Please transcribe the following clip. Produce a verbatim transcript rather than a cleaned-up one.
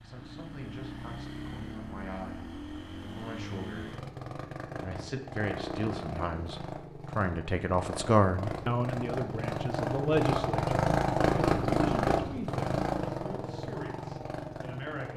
Something just passed the corner of my eye, over my shoulder, and I sit very still sometimes, trying to take it off its guard. Down in the other branches of the legislature.